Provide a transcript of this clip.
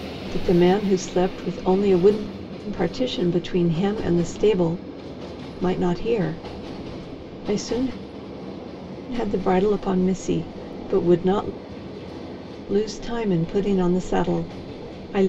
that the man who slept with only a wooden partition between him and the stable might not hear. I soon had the bridle upon Missy, but would not lose time in putting on the saddle. I